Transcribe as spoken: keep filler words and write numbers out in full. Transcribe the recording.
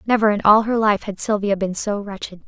Never in all her life had Sylvia been so wretched.